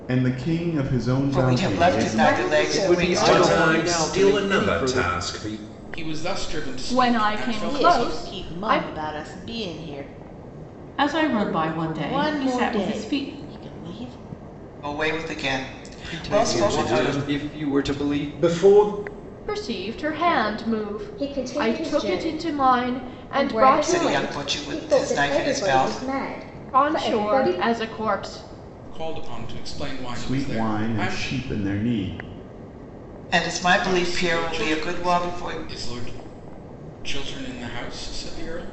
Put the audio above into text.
And the king of his own bounty. For we have left his neither legs nor wings to turn. Still another task. He was thus driven to speak. When I came close, keep mum about us being here. As I rode by one day, he sat with his feet. You can leave. Away with again. If you were to believe before. Perceived her hand move. I took it into mine and brought him in. With his knife in his belt. On shore as a corpse. Called upon to explain why sweet wine and sheep in their need. And it's my belief Pierre will be a good while before. Is Lord Chiltern in the house? Said the Earl.